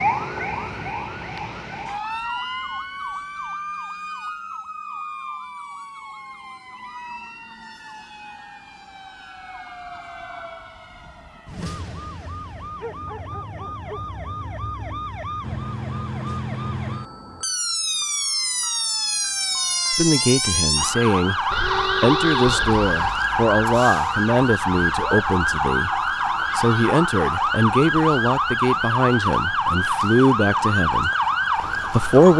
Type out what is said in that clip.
Open the gate to him, saying, Enter this door, for Allah commandeth me to open to thee. So he entered, and Gabriel locked the gate behind him, and flew back to heaven. The 4